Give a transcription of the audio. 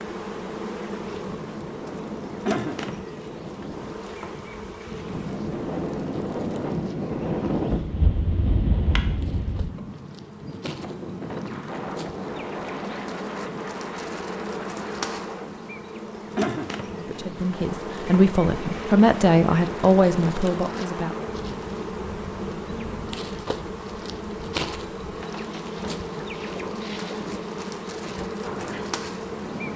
which had been his, and we followed him. From that day I had always my pearl boxes about me.